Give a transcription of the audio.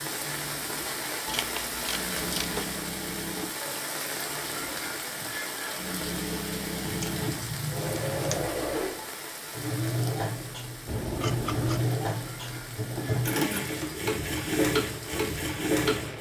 (no speech)